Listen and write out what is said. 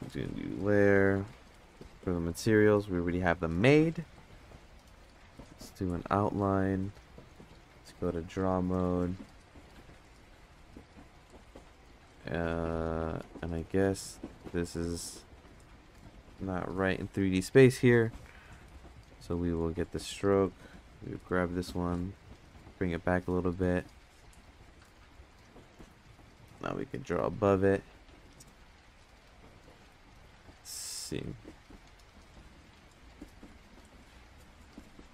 Gonna do layer for the materials. We already have them made. Let's do an outline. Let's go to draw mode. And I guess this is not right in 3D space here. So we will get the stroke. We'll grab this one, bring it back a little bit. Now we can draw above it. Let's see.